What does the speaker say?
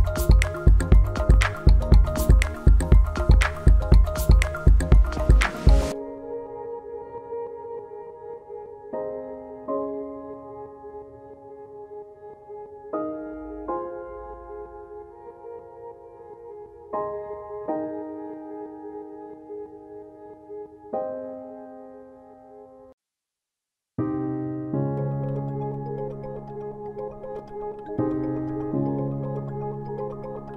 (no speech)